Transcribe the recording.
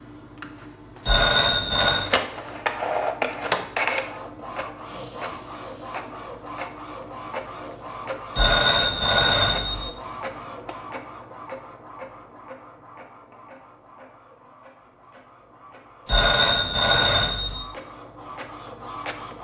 (no speech)